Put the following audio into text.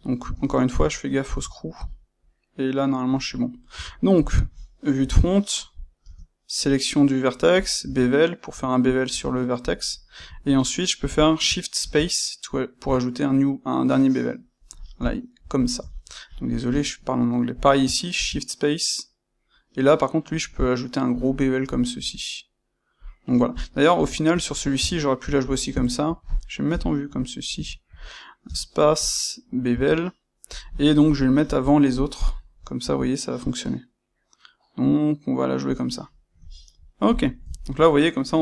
Donc encore une fois, je fais gaffe au screw, et là normalement je suis bon. Donc, vue de front, sélection du vertex, bevel pour faire un bevel sur le vertex, et ensuite je peux faire shift space pour ajouter un dernier bevel. Là, comme ça. Donc désolé, je parle en anglais. Pareil ici, shift space, et là par contre lui je peux ajouter un gros bevel comme ceci. Donc voilà. D'ailleurs au final sur celui-ci j'aurais pu la jouer aussi comme ça. Je vais me mettre en vue comme ceci. Espace, bevel, et donc je vais le mettre avant les autres. Comme ça vous voyez ça va fonctionner. Donc on va la jouer comme ça. Ok, donc là vous voyez comme ça